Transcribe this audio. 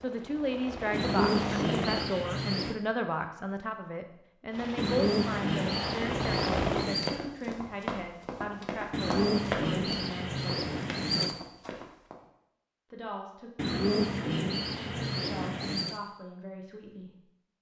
So the two ladies dragged the box to the back door and put another box on the top of it, and then they both climbed in very carefully with their two trim, tidy heads out of the trapdoor. The dolls took the dolls softly and very sweetly.